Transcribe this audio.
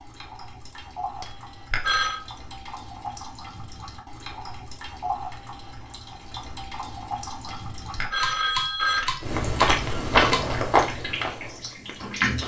(no speech)